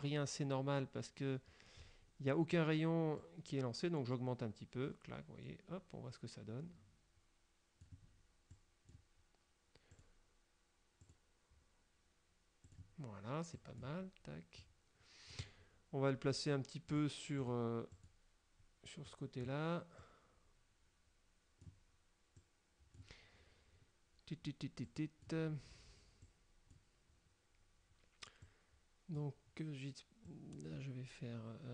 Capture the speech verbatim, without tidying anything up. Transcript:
rien, c'est normal parce que il n'y a aucun rayon qui est lancé, donc j'augmente un petit peu. Clac, vous voyez, hop, on voit ce que ça donne. Voilà, c'est pas mal. Tac. On va le placer un petit peu sur, euh, sur ce côté-là. Donc, je vais faire...